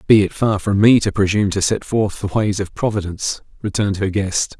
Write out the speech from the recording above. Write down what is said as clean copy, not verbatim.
"Be it far from me to presume to set forth the ways of Providence," returned her guest.